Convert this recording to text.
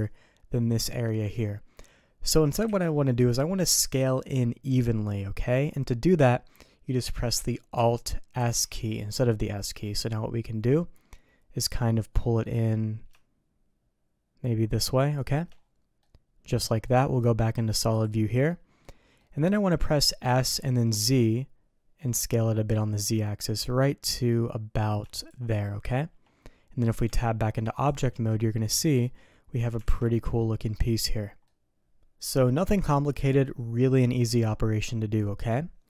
than this area here. So instead what I want to do is I want to scale in evenly, okay? And to do that, you just press the Alt S key instead of the S key. So now what we can do is kind of pull it in maybe this way, okay? Just like that. We'll go back into solid view here. And then I want to press S and then Z and scale it a bit on the Z axis right to about there, okay? And then if we tab back into object mode, you're going to see we have a pretty cool looking piece here. So nothing complicated, really an easy operation to do, okay?